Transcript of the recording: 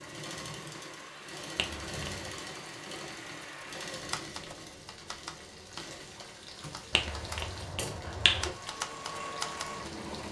(no speech)